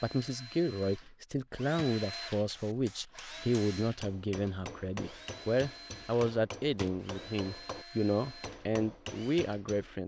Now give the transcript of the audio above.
But Mrs. Gilroy still clung with a force for which he would not have given her credit. Well, I was at Ealing with him, you know, and we are great friends.